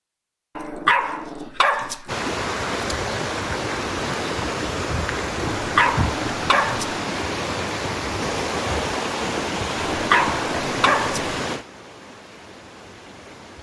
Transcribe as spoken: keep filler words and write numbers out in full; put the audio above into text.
(no speech)